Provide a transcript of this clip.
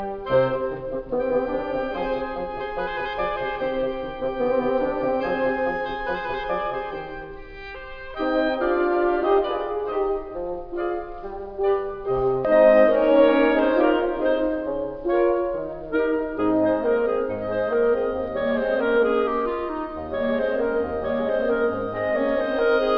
(no speech)